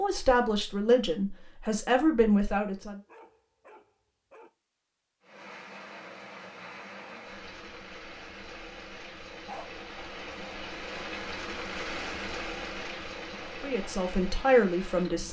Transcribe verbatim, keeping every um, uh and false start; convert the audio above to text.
No established religion has ever been without its un- free itself entirely from deceit.